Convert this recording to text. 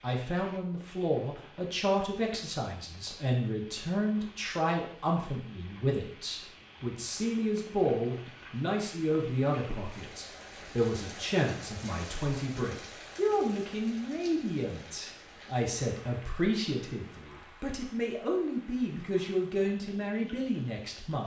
I found on the floor a chart of exercises, and returned triumphantly with it, with Celia's ball nicely over the other pocket. There was a chance of my 20 break. "You're looking radiant," I said appreciatively. "But it may only be because you're going to marry Billy next month."